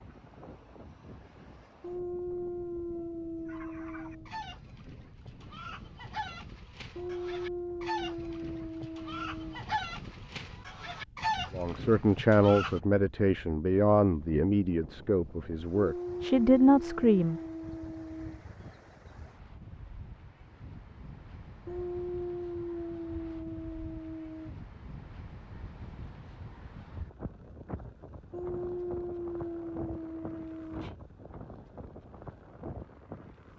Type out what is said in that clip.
Along certain channels of meditation beyond the immediate scope of his work. She did not scream.